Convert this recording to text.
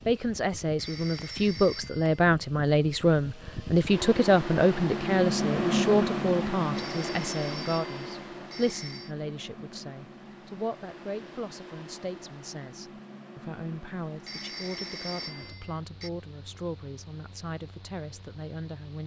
Bacon's Essays was one of the few books that lay about in my lady's room, and if you took it up and opened it carelessly, it was sure to fall apart into his essay on gardens. "Listen," her ladyship would say, "to what that great philosopher and statesman says of her own powers, that she ordered the gardener to plant a border of strawberries on that side of the terrace that lay under her window.